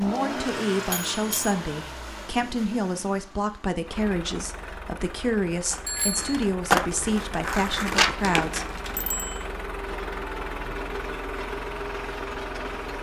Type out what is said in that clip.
Morning to eve on show Sunday, Campton Hill is always blocked by the carriages of the curious, and studios are besieged by fashionable crowds.